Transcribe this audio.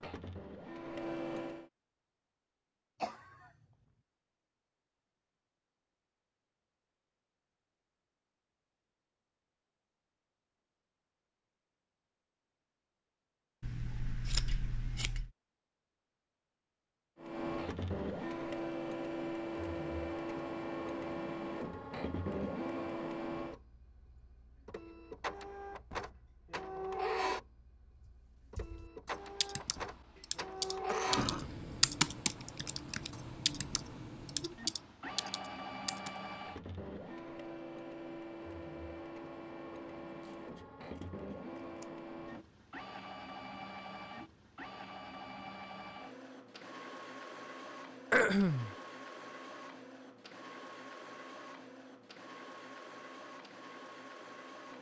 (no speech)